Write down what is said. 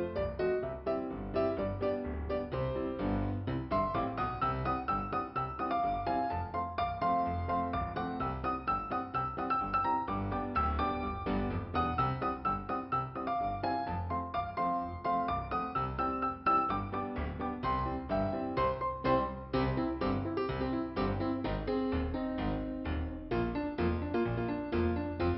(no speech)